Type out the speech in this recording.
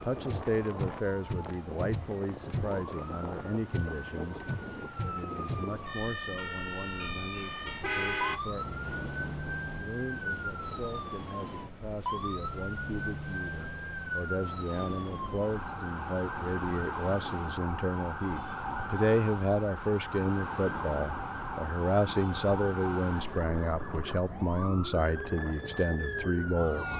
Hutch's state of affairs would be delightfully surprising under any conditions, but it is much more so when one remembers the diverse assortment. The loon is of silk and has a capacity of 1 cubic meter, or does the animal clothed in white radiate less of his internal heat? Today have had our first game of football. A harassing southerly wind sprang up, which helped my own side to the extent of 3 goals.